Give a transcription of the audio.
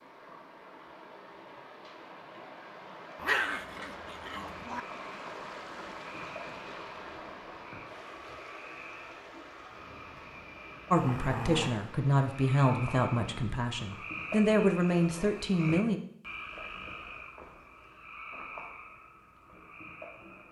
Ardent practitioner could not have beheld without much compassion. Then there would remain 13 million.